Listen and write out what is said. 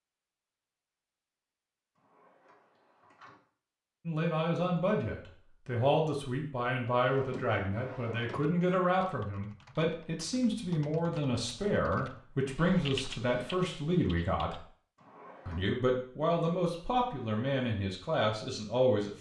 Levi was on budget. They hauled the sweet by and by with a dragnet, but they couldn't get a wrap from him. But it seems to be more than a spare, which brings us to that first lead we got. But while the most popular man in his class isn't always a